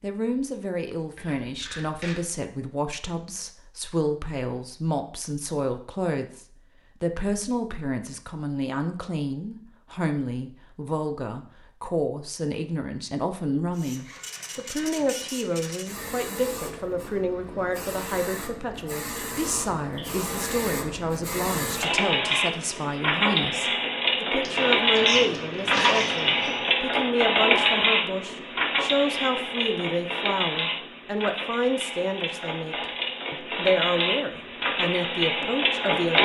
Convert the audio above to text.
Their rooms are very ill-furnished and often beset with washtubs, swill pails, mops and soiled clothes. Their personal appearance is commonly unclean, homely, vulgar, coarse and ignorant, and often rummy. The pruning of tea roses is quite different from the pruning required for the hybrid perpetuals. This, sire, is the story which I was obliged to tell to satisfy your highness. The picture of my neighbor, Mrs. Elton, picking me a bunch from her bush, shows how freely they flower, and what fine standards they make. They are wary, and at the approach of the